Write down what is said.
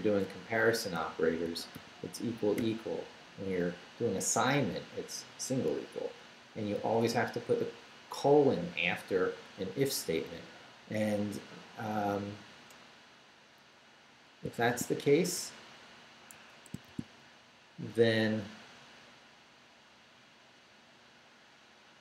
doing comparison operators, it's equal. When you're doing assignment, it's single equal. And you always have to put a colon after an if statement. And if that's the case, then